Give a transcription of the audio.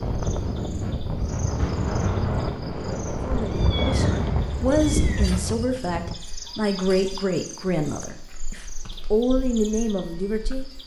Was, in sober fact, my great-great-grandmother. All in the name of liberty